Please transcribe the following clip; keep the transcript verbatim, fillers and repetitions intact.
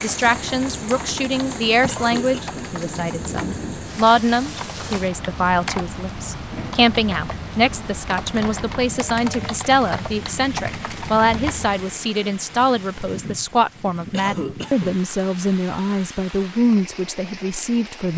Distractions, rook shooting, the Erse language, he recited some. Laudanum, he raised the vial to his lips. Camping out. Next the Scotchman was the place assigned to Costello, the eccentric, while at his side was seated in stolid repose the squat form of Madden. Themselves in their eyes by the wounds which they had received for